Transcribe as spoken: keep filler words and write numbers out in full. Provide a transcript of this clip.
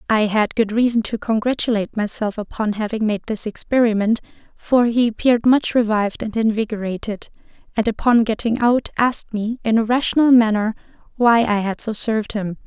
I had good reason to congratulate myself upon having made this experiment, for he appeared much revived and invigorated, and upon getting out asked me, in a rational manner, why I had so served him.